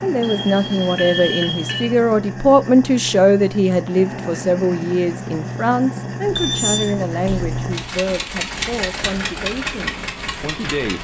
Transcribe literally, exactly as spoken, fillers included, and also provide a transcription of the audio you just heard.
There was nothing whatever in his figure or deportment to show that he had lived for several years in France and could chatter in a language whose verbs had four conjugations. Conjugate.